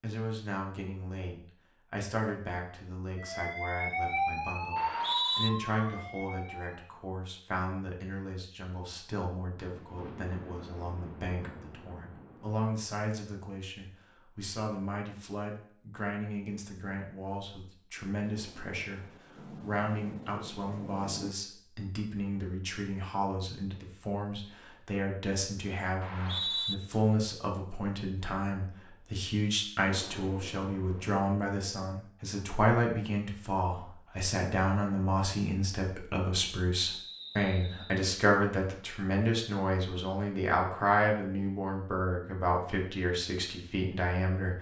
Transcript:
As it was now getting late, I started back to the lakeside where I had left my bundle, and in trying to hold a direct course, found the interlaced jungle still more difficult than it was along the bank of the torrent. Along the sides of the glacier, we saw the mighty flood grinding against the granite walls with tremendous pressure, rounding out swelling bosses and deepening the retreating hollows into the forms they are destined to have when, in the fullness of appointed time, the huge ice tool shall be withdrawn by the sun. As the twilight began to fall, I sat down on the mossy instep of a spruce. I discovered that the tremendous noise was only the outcry of a newborn berg about 50 or 60 feet in diameter